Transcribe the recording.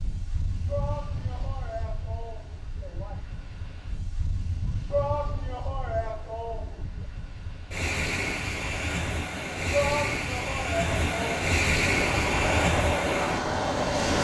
(no speech)